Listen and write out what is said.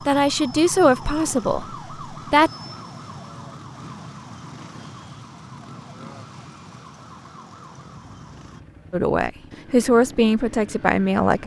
that I should do so if possible. Away. His horse being protected by a male like